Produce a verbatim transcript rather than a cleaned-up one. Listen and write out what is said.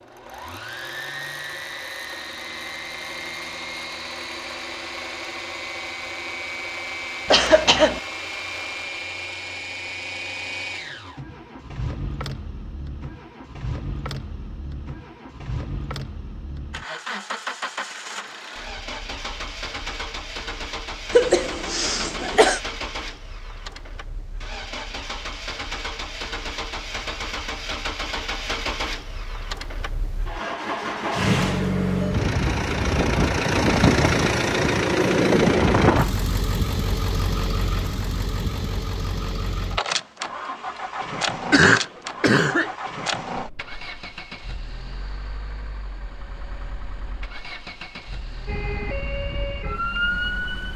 (no speech)